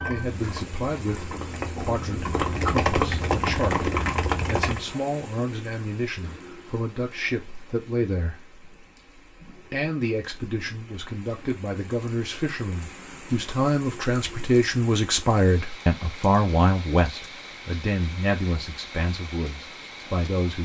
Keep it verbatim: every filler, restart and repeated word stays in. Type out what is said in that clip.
They had been supplied with a quadrant, a compass, a chart, and some small arms and ammunition from a Dutch ship that lay there. And the expedition was conducted by the governor's fishermen, whose time of transportation was expired. A far wild west, a dim, nebulous expanse of woods, by those who